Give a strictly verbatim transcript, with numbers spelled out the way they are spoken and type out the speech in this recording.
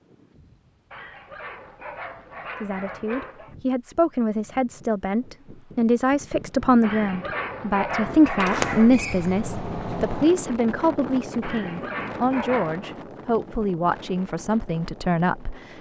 His attitude? He had spoken with his head still bent, and his eyes fixed upon the ground. But I think that, in this business, the police have been culpably supine. On George, hopefully watching for something to turn up,